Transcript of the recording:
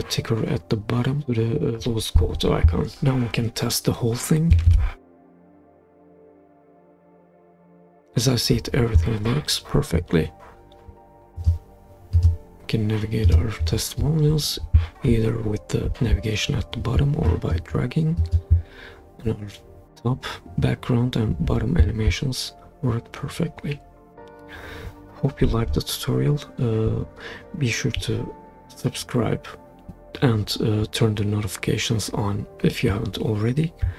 ticker at the bottom to the source code icon. Now we can test the whole thing. As I see it, everything works perfectly. We can navigate our testimonials either with the navigation at the bottom or by dragging. And our top, background and bottom animations work perfectly. Hope you liked the tutorial. Be sure to subscribe and turn the notifications on if you haven't already.